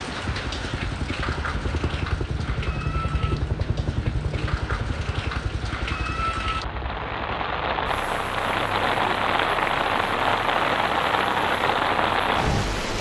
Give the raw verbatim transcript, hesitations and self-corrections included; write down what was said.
(no speech)